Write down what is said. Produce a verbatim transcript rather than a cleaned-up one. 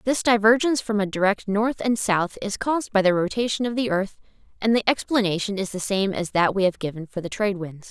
This divergence from a direct north and south is caused by the rotation of the Earth, and the explanation is the same as that we have given for the trade winds.